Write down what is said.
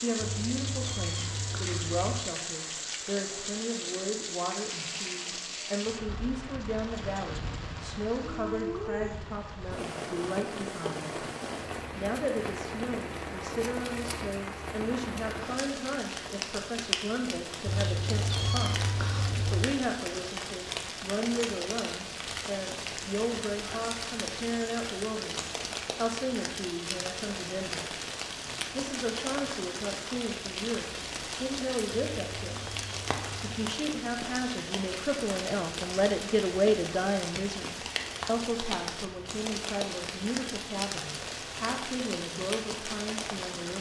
We have a beautiful place that is well sheltered. There is plenty of wood, water, and trees, and looking eastward down the valley, snow-covered, crag-topped mountains delight the eye. Now that it is snowing, we sit around the stove, and we should have fun time if Professor Glunvik could have a chance to talk. But we have to listen to Run River Run, and the old gray hawk come tearing out the wilderness. I'll sing it to you when I come to Denver. Mrs. O'Shaughnessy has not seen it for years. Didn't know he lived up here. If you shoot haphazard, you may cripple an elk and let it get away to die in misery. Elk will pass where we came inside of a beautiful cabin, half hidden in a grove of pines beyond the